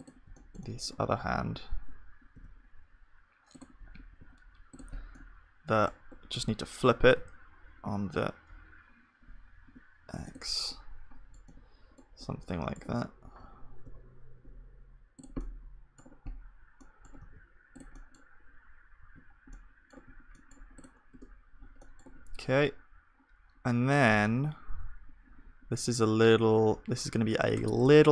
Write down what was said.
this other hand. Just need to flip it on the X, something like that. Okay, and then this is going to be a little